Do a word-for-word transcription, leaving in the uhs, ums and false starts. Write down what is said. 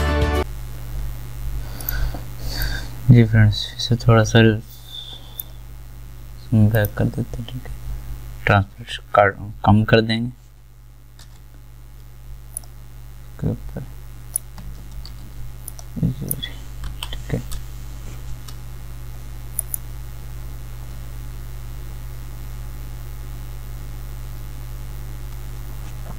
जी friends, इसे थोड़ा सा बैक कर देते हैं, ठीक है, ट्रांसपेरेंट कम कर देंगे के ऊपर, ठीक है।